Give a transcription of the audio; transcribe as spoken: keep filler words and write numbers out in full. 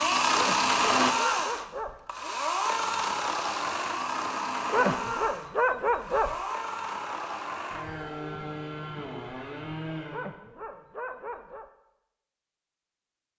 (no speech)